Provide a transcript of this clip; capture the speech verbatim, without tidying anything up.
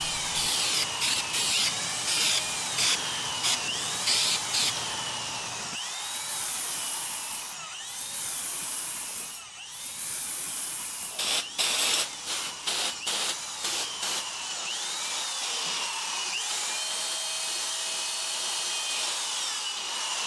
(no speech)